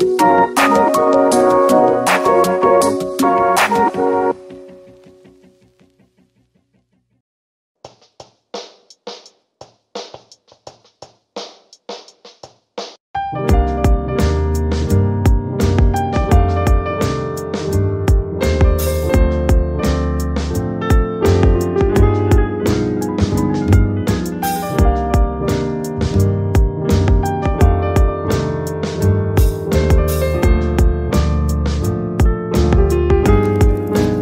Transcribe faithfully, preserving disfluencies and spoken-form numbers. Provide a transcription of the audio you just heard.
(no speech)